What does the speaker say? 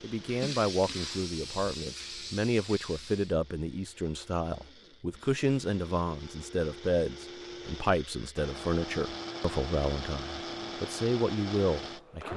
It began by walking through the apartments, many of which were fitted up in the Eastern style, with cushions and divans instead of beds, and pipes instead of furniture. Wonderful Valentine. But say what you will, I can